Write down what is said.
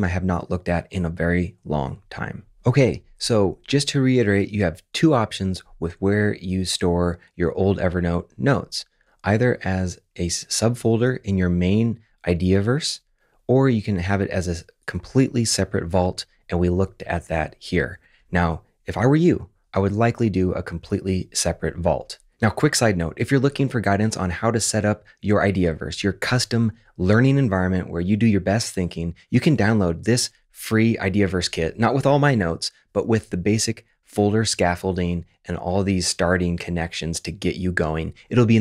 I have not looked at in a very long time. Okay, so just to reiterate, you have two options with where you store your old Evernote notes, either as a subfolder in your main Ideaverse, or you can have it as a completely separate vault, and we looked at that here. Now, if I were you, I would likely do a completely separate vault. Now, quick side note, if you're looking for guidance on how to set up your Ideaverse, your custom learning environment where you do your best thinking, you can download this free Ideaverse kit, not with all my notes, but with the basic folder scaffolding and all these starting connections to get you going. It'll be